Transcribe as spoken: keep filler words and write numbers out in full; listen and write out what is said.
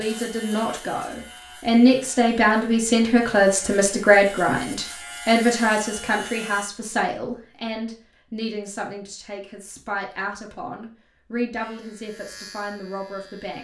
Louisa did not go, and next day Bounderby sent her clothes to Mister Gradgrind, advertised his country house for sale, and, needing something to take his spite out upon, redoubled his efforts to find the robber of the bank.